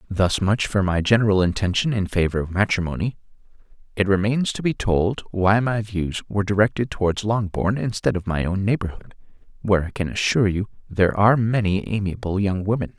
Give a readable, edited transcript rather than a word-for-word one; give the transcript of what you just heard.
Thus much for my general intention in favor of matrimony. It remains to be told why my views were directed towards Longbourn instead of my own neighborhood, where I can assure you there are many amiable young women.